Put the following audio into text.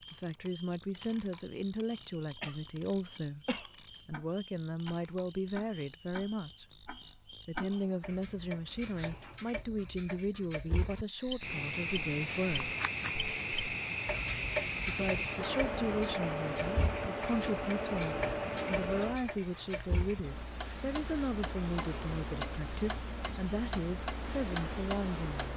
The factories might be centres of intellectual activity also, and work in them might well be varied very much. The tending of the necessary machinery might to each individual be but a short part of the day's work. Besides the short duration of labour, its conscious usefulness, and the variety which should go with it, there is another thing needed to make it attractive, and that is presence around you.